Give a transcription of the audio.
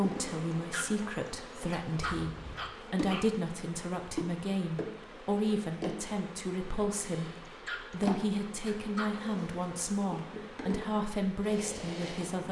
"Don't tell me my secret," threatened he, and I did not interrupt him again, or even attempt to repulse him, though he had taken my hand once more and half embraced me with his other